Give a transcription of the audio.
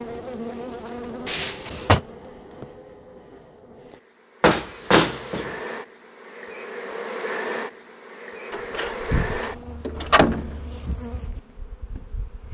(no speech)